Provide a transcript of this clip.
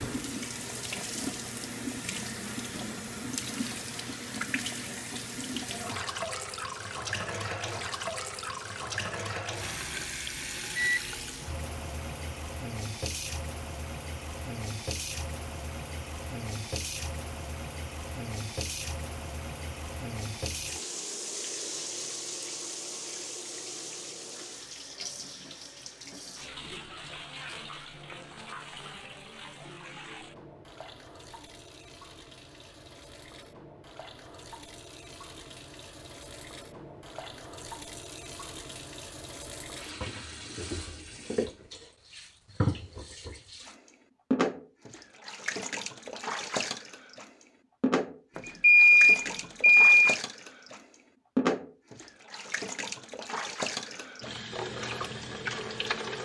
(no speech)